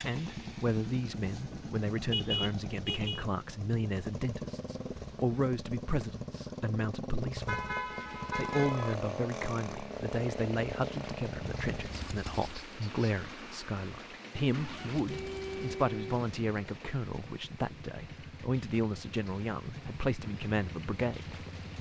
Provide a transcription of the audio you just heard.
and whether these men, when they returned to their homes again, became clerks and millionaires and dentists, or rose to be presidents and mounted policemen. They all remember very kindly the days they lay huddled together in the trenches in that hot and glaring skylight. Him, Wood, in spite of his volunteer rank of colonel, which that day, owing to the illness of General Young, had placed him in command of a brigade,